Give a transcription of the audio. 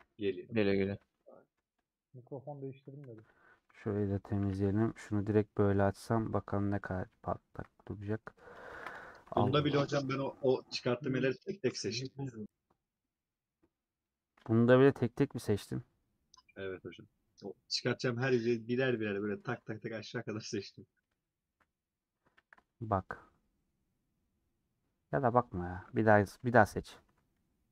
Geliyor. Geliyor. Mikrofon değiştirdim dedi. Şöyle de temizleyelim. Şunu direkt böyle açsam bakalım ne kadar patlak duracak. Bunda bile hocam ben o çıkarttığım yerleri tek tek seçtim. Bunda bile tek tek mi seçtim? Evet hocam. O çıkartacağım her yeri birer böyle tak aşağı kadar seçtim. Bak. Ya da bakma ya. Bir daha seç.